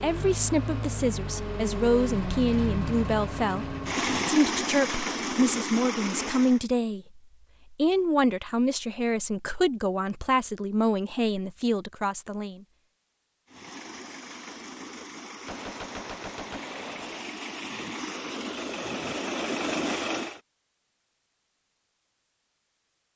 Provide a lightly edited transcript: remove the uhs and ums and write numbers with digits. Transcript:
Every snip of the scissors, as Rose and Peony and Bluebell fell, seemed to chirp, "Mrs. Morgan is coming today." Anne wondered how Mr. Harrison could go on placidly mowing hay in the field across the lane.